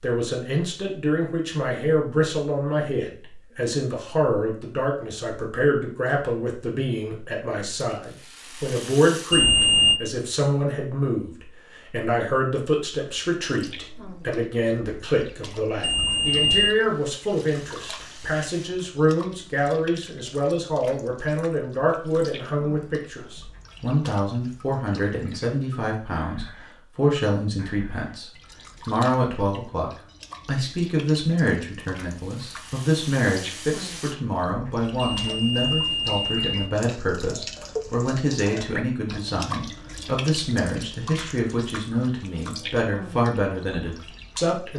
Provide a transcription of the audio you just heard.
There was an instant during which my hair bristled on my head, as in the horror of the darkness I prepared to grapple with the being at my side, when a board creaked as if someone had moved, and I heard the footsteps retreat, and again the click of the ladder. The interior was full of interest. Passages, rooms, galleries, as well as hall were paneled in dark wood and hung with pictures. 1,475 pounds, 4 shillings and 3 pence. Tomorrow at 12 o'clock. I speak of this marriage, returned Nicholas, of this marriage fixed for tomorrow by one who never faltered in a bad purpose, or lent his aid to any good design, of this marriage, the history of which is known to me better, far better than it is.